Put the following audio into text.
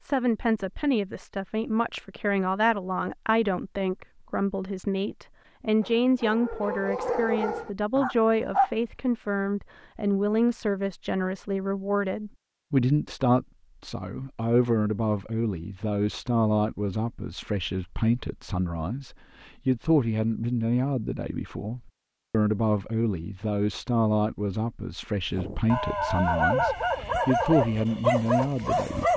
7 pence a penny of this stuff ain't much for carrying all that along, I don't think, grumbled his mate, and Jane's young porter experienced the double joy of faith confirmed and willing service generously rewarded. We didn't start so over and above early, though Starlight was up as fresh as paint at sunrise. You'd thought he hadn't been in the yard the day before. Over and above early, though Starlight was up as fresh as paint at sunrise. You'd thought he hadn't been in the yard the day before.